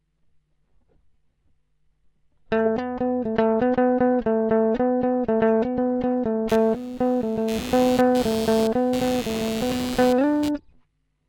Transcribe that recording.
(no speech)